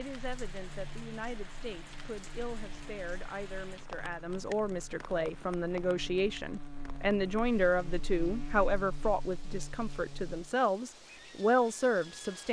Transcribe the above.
It is evident that the United States could ill have spared either Mr. Adams or Mr. Clay from the negotiation, and the joinder of the two, however fraught with discomfort to themselves, well served substantially